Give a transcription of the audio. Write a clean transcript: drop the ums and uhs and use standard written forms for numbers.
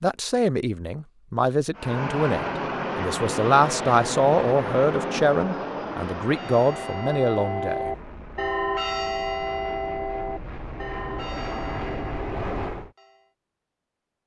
That same evening, my visit came to an end, and this was the last I saw or heard of Charon and the Greek god for many a long day.